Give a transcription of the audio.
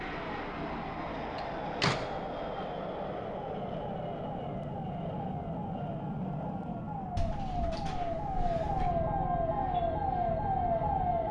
(no speech)